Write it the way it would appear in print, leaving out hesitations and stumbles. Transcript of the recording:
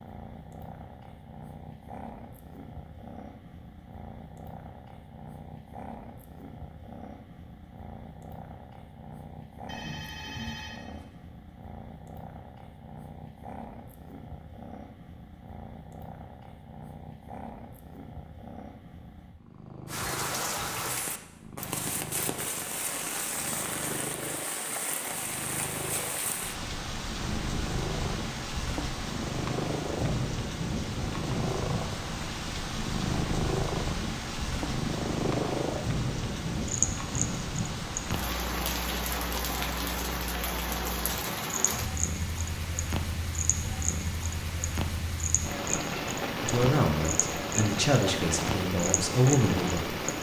Around it, and the childish face of the was a woman.